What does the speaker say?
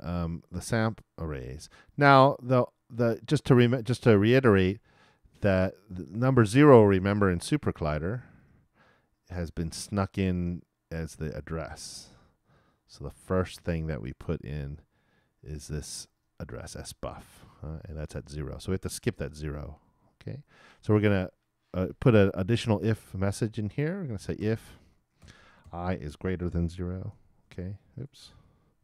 the SAMP arrays. Now, just to reiterate that the number 0, remember, in SuperCollider has been snuck in as the address. So the first thing that we put in is this address, sbuff, and that's at 0. So we have to skip that 0. Okay, so we're going to put an additional if message in here. We're going to say if I is greater than 0. Okay, oops.